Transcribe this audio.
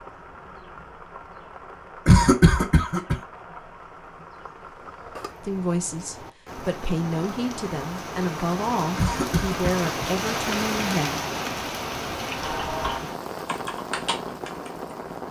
voices, but pay no heed to them, and above all, beware of ever turning your head.